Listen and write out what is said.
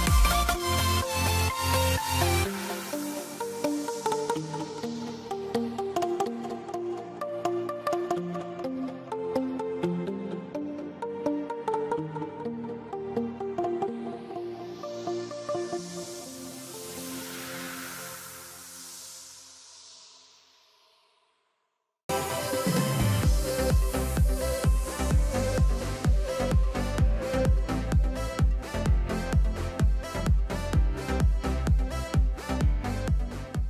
(no speech)